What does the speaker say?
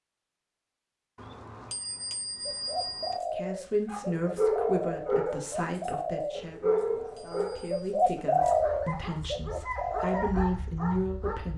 Catherine's nerves quivered at the sight of that shabby, solitary figure. Intentions. I believe in your repentance.